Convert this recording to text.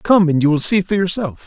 Come and you will see for yourself.